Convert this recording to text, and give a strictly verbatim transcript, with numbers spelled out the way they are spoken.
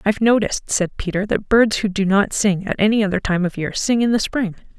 "I've noticed," said Peter, "that birds who do not sing at any other time of year sing in the spring."